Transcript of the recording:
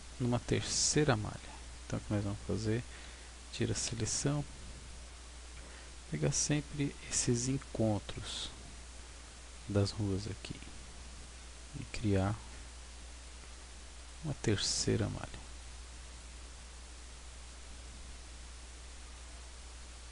numa terceira malha. Então o que nós vamos fazer? Tira a seleção, pegar sempre esses encontros das ruas aqui e criar uma terceira malha.